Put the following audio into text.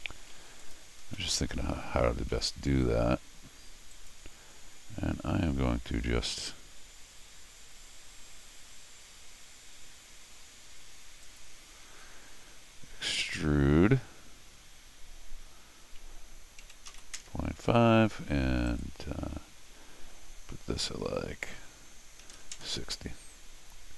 I'm just thinking how to best do that. And I am going to just extrude 0.5 and put this at like 60.